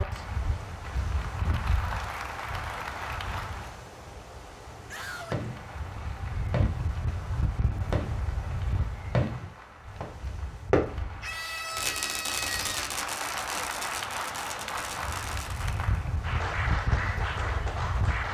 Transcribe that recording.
(no speech)